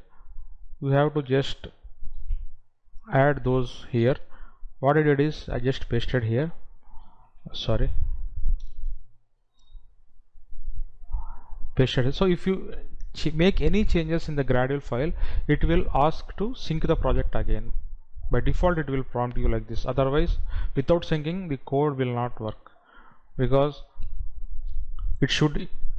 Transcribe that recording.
you have to just add those here. What I did is I just pasted here, pasted it. So if you make any changes in the Gradle file, it will ask to sync the project again. By default it will prompt you like this. Otherwise, without syncing, the code will not work, because it should